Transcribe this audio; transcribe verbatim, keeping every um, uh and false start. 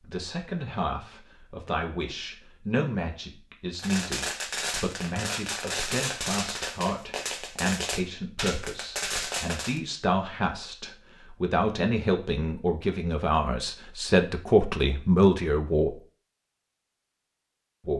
the second half of thy wish, no magic is needed, but the magic of steadfast heart and patient purpose, and these thou hast, without any helping or giving of ours, said the courtly Mouldier War.